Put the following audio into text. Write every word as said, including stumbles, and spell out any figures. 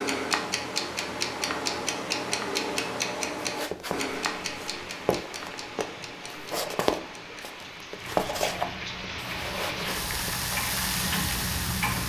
(no speech)